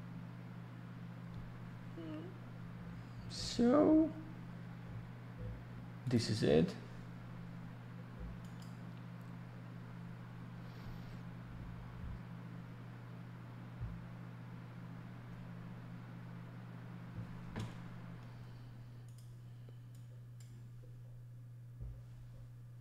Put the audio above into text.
So this is it.